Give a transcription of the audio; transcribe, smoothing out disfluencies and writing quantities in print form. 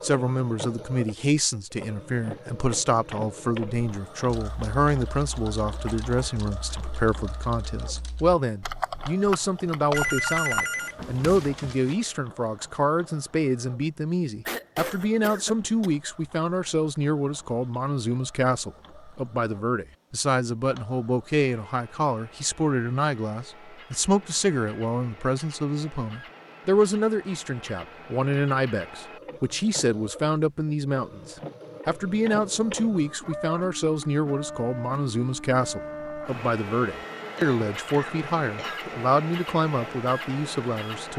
Several members of the committee hastened to interfere and put a stop to all further danger of trouble by hurrying the principals off to their dressing rooms to prepare for the contest. Well then, you know something about what they sound like, and know they can give Eastern frogs cards and spades and beat them easy. After being out some 2 weeks, we found ourselves near what is called Montezuma's Castle, up by the Verde. Besides a buttonhole bouquet and a high collar, he sported an eyeglass and smoked a cigarette while in the presence of his opponent. There was another Eastern chap, wanted an ibex, which he said was found up in these mountains. After being out some 2 weeks, we found ourselves near what is called Montezuma's Castle, up by the Verde. A ledge 4 feet higher allowed me to climb up without the use of ladders to